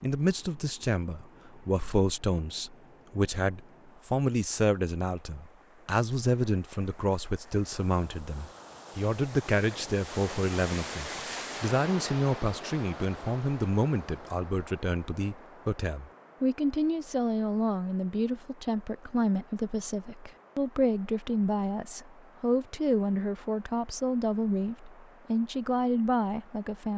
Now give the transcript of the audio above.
In the midst of this chamber were 4 stones, which had formerly served as an altar, as was evident from the cross which still surmounted them. He ordered the carriage, therefore, for 11 of them, desiring Signor Pastrini to inform him the moment that Albert returned to the hotel. We continued sailing along in the beautiful temperate climate of the Pacific. The little brig drifting by us, hove to under her fore topsail double reefed, and she glided by like a fan.